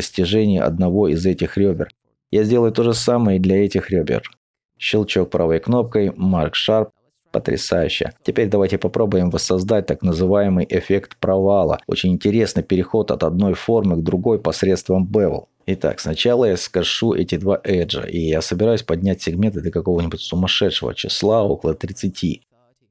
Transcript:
растяжении одного из этих ребер. Я сделаю то же самое и для этих ребер. Щелчок правой кнопкой. Марк Шарп. Потрясающе. Теперь давайте попробуем воссоздать так называемый эффект провала. Очень интересный переход от одной формы к другой посредством bevel. Итак, сначала я скошу эти два эджа, и я собираюсь поднять сегменты до какого-нибудь сумасшедшего числа, около 30.